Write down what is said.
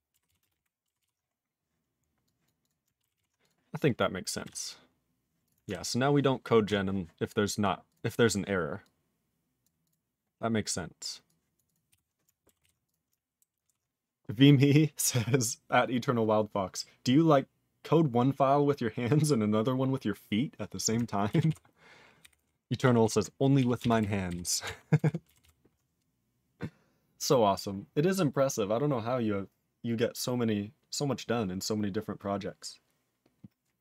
I think that makes sense. Yeah, so now we don't code gen if there's an error. That makes sense. Vme says, at Eternal Wild Fox, do you like code one file with your hands and another one with your feet at the same time? Eternal says, only with mine hands. So awesome. It is impressive. I don't know how you get so much done in so many different projects.